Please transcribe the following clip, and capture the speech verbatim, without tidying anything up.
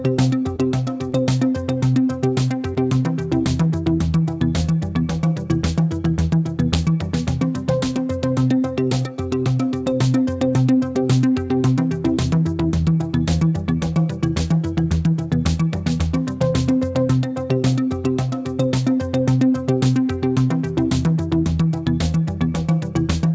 (no speech)